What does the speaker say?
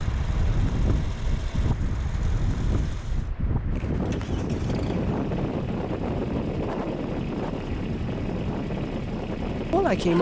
Well, I came